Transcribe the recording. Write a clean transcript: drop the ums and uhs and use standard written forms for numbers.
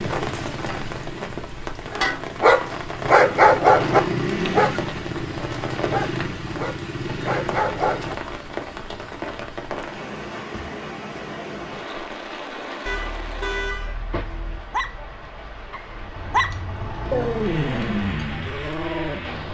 (no speech)